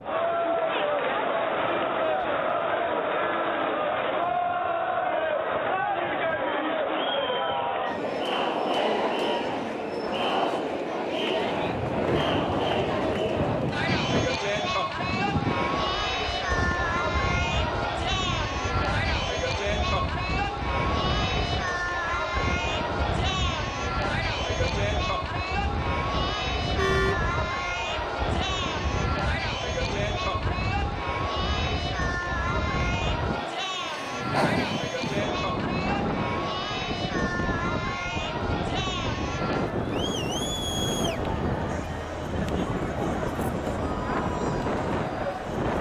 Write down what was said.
(no speech)